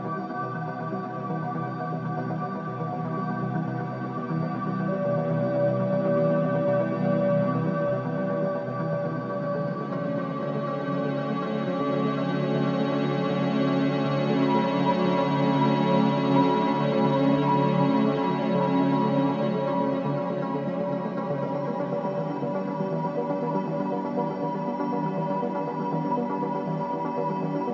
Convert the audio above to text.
(no speech)